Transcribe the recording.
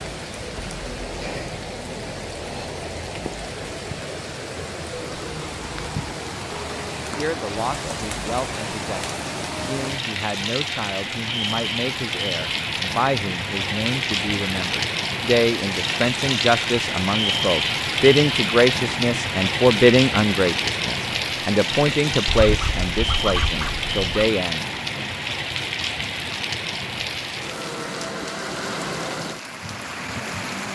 Here, the loss of his wealth and possessions. Soon he had no child whom he might make his heir, and by whom his name should be remembered. Today, in dispensing justice among the folk, bidding to graciousness and forbidding ungraciousness, and appointing to place and displacing till day end.